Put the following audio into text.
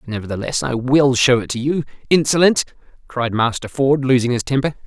"Nevertheless, I will show it to you, insolent!" cried Master Ford, losing his temper.